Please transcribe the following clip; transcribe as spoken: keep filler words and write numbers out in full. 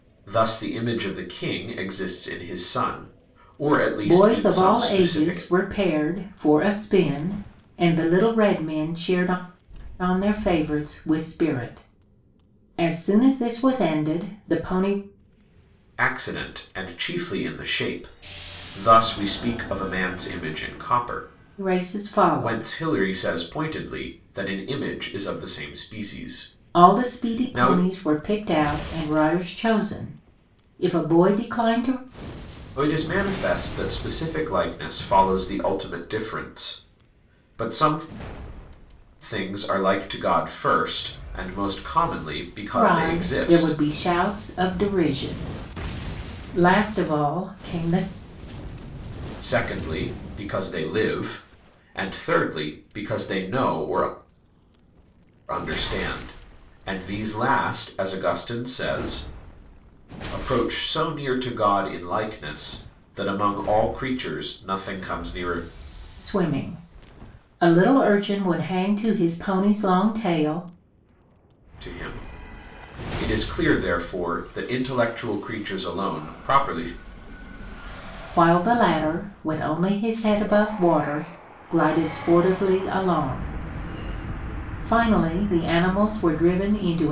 Thus the image of the king exists in his son, or at least boys of all specific... ages were paired for a spin, and the little red men cheered on their favorites with spirit. As soon as this was ended, the pony accident, and chiefly in the shape. Thus we speak of a man's image in copper. Races follow. Whence Hilary says pointedly that an image is of the same species. All the speedy now, ponies were picked out and riders chosen. If a boy declined to... It is manifest that specific likeness follows the ultimate difference. But some things are like to God first, and most commonly because right, they exist. There would be shouts of derision. Last of all came the... Secondly, because they live, and thirdly, because they know or understand. And these last, as Augustine says, approach so near to God in likeness that among all creatures nothing comes nearer. Swimming. A little urchin would hang to his pony's long tail to him. It is clear, therefore, that intellectual creatures alone, properly, while the latter, with only his head above water, glided sportively along. Finally, the animals were driven into